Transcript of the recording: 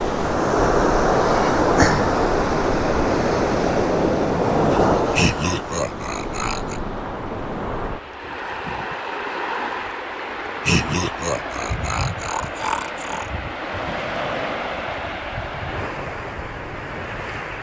(no speech)